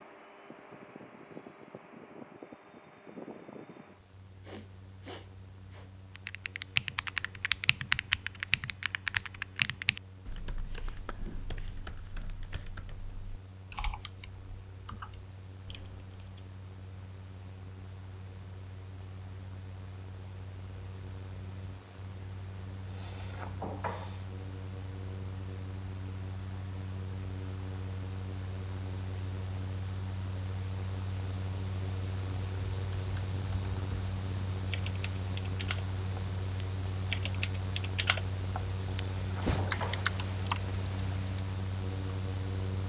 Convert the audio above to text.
(no speech)